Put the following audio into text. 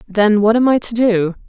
Then what am I to do?